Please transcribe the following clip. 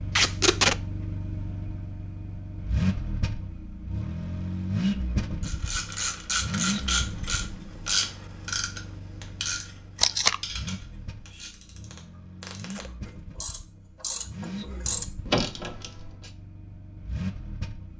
(no speech)